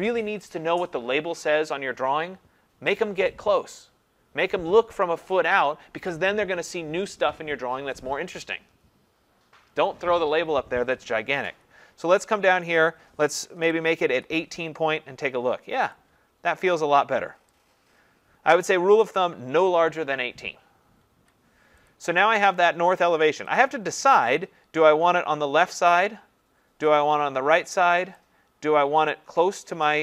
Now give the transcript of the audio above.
really needs to know what the label says on your drawing, make them get close. Make them look from a foot out, because then they're going to see new stuff in your drawing that's more interesting. Don't throw the label up there that's gigantic. So let's come down here. Let's maybe make it at 18 point and take a look. Yeah, that feels a lot better. I would say rule of thumb, no larger than 18. So now I have that north elevation. I have to decide, do I want it on the left side? Do I want it on the right side? Do I want it close to my